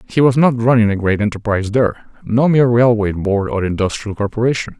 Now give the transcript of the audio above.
He was not running a great enterprise there, no mere railway board or industrial corporation.